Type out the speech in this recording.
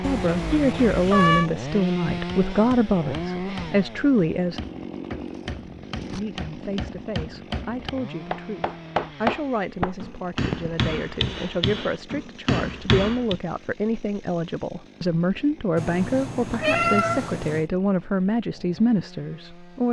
Barbara, we are here alone in the still night, with God above us, as truly as meet him face to face. I told you the truth. I shall write to Mrs. Partridge in a day or two, and shall give her a strict charge to be on the lookout for anything eligible. As a merchant, or a banker, or perhaps a secretary to one of Her Majesty's ministers.